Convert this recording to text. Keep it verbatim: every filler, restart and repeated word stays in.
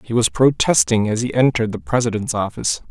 He was protesting as he entered the president's office.